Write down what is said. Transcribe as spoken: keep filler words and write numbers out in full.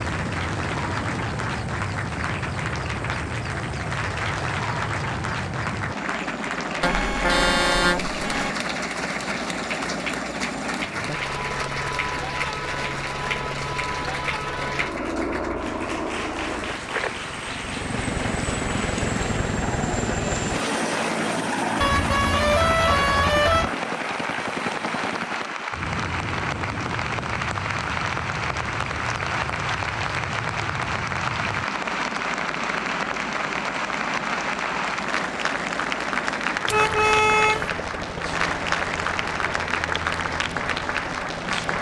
(no speech)